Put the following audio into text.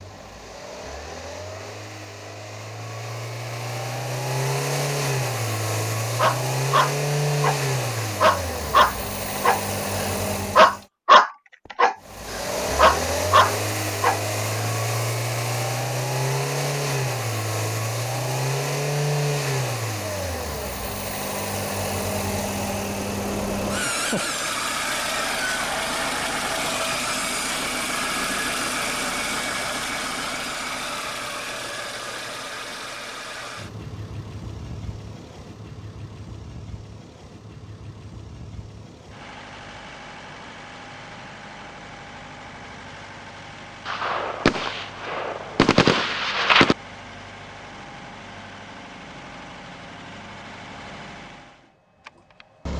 (no speech)